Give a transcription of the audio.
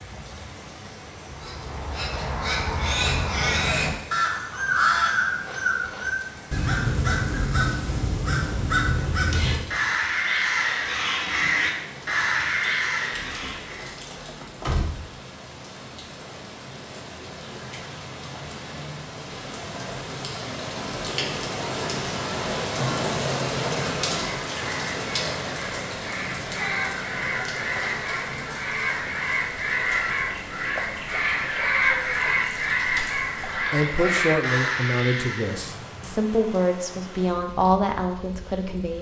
And put shortly amounted to this. Simple words was beyond all that eloquence could have conveyed.